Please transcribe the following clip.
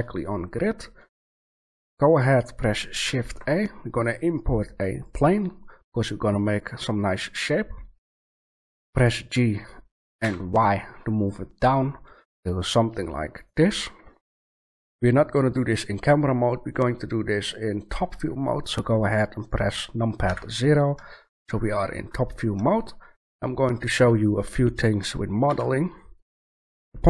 directly on grid. Go ahead, press Shift A. We're going to import a plane because we're going to make some nice shape. Press G and Y to move it down to something like this. We're not going to do this in camera mode, we're going to do this in top view mode. So go ahead and press numpad 0. So we are in top view mode. I'm going to show you a few things with modeling. The